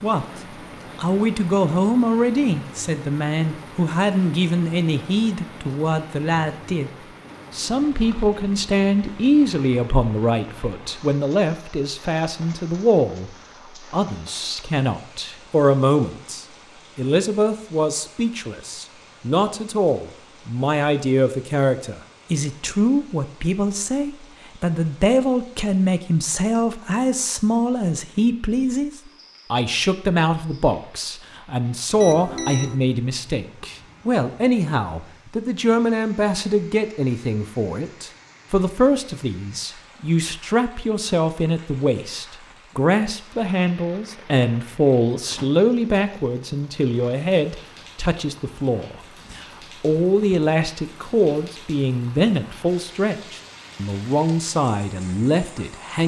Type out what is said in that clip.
"What? Are we to go home already?" said the man, who hadn't given any heed to what the lad did. "Some people can stand easily upon the right foot when the left is fastened to the wall. Others cannot." For a moment, Elizabeth was speechless. Not at all my idea of the character. "Is it true what people say, that the devil can make himself as small as he pleases?" I shook them out of the box and saw I had made a mistake. "Well, anyhow, did the German ambassador get anything for it?" "For the first of these, you strap yourself in at the waist, grasp the handles, and fall slowly backwards until your head touches the floor, all the elastic cords being then at full stretch, on the wrong side and left it hanging